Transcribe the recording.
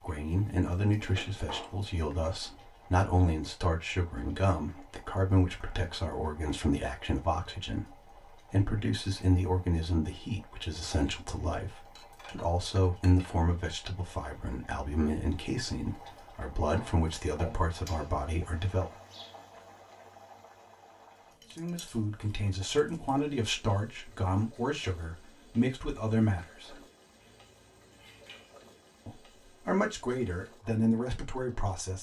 Grain and other nutritious vegetables yield us, not only in starch, sugar, and gum, the carbon which protects our organs from the action of oxygen, and produces in the organism the heat which is essential to life, but also in the form of vegetable fibrin, albumin, and casein, our blood from which the other parts of our body are developed. As soon as food contains a certain quantity of starch, gum, or sugar mixed with other matters, are much greater than in the respiratory process